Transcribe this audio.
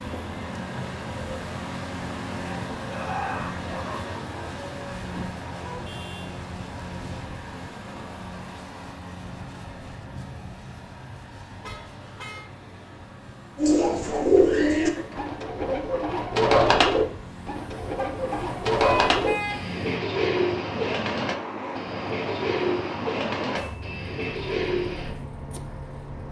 (no speech)